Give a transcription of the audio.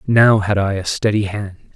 Now had I a steady hand,